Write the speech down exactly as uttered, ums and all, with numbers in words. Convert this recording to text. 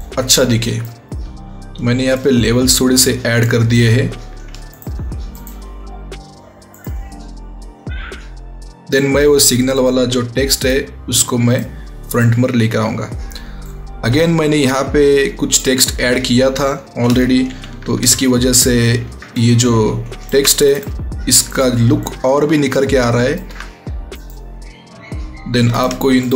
अच्छा दिखे। मैंने यहाँ पे लेवल्स थोड़े से ऐड कर दिए हैं। देन मैं वो सिग्नल वाला जो टेक्स्ट है उसको मैं फ्रंट में लेकर आऊँगा। अगेन मैंने यहाँ पे कुछ टेक्स्ट ऐड किया था ऑलरेडी, तो इसकी वजह से ये जो टेक्स्ट है इसका लुक और भी निखर के आ रहा है। देन आपको इन